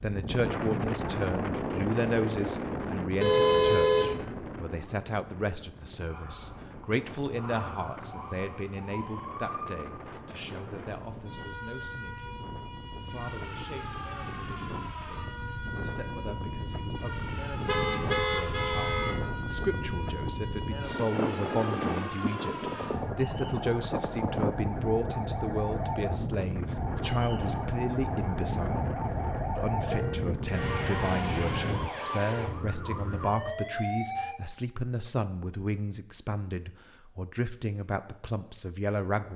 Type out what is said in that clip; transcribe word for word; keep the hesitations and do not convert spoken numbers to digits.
Then the churchwardens turned, blew their noses, and re-entered the church, where they sat out the rest of the service, grateful in their hearts that they had been enabled that day to show that their office was no sinecure. The father with a shaved head as if he were king, and the stepmother because he was ugly and too young for any child. The scriptural Joseph had been sold as a bondman into Egypt, and this little Joseph seemed to have been brought into the world to be a slave. The child was clearly imbecile and unfit to attend divine worship. There, resting on the bark of the trees, asleep in the sun with wings expanded, or drifting about the clumps of yellow ragwort